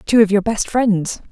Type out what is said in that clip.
2 of your best friends.